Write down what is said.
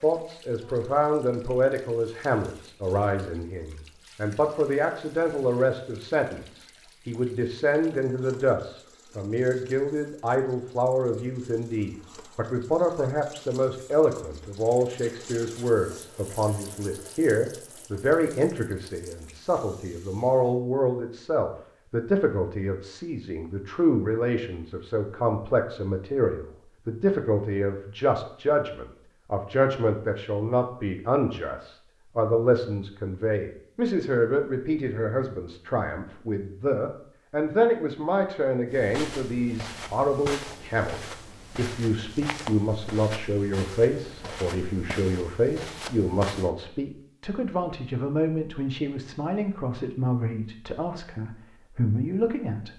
Thoughts as profound and poetical as Hamlet's arise in him, and but for the accidental arrest of sentence, he would descend into the dust, a mere gilded, idle flower of youth indeed, but with what are perhaps the most eloquent of all Shakespeare's words upon his lips. Here, the very intricacy and subtlety of the moral world itself, the difficulty of seizing the true relations of so complex a material, the difficulty of just judgment, of judgment that shall not be unjust, are the lessons conveyed. Mrs. Herbert repeated her husband's triumph with the, and then it was my turn again for these horrible camels. If you speak, you must not show your face, or if you show your face, you must not speak. Took advantage of a moment when she was smiling across at Marguerite to ask her, "Whom are you looking at?"